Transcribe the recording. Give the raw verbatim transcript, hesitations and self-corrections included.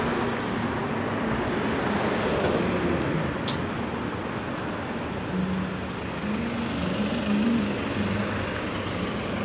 (no speech)